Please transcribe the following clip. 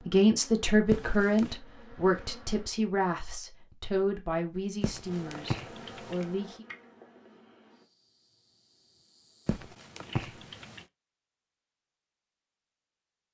Against the turbid current worked tipsy rafts towed by wheezy steamers or leaky.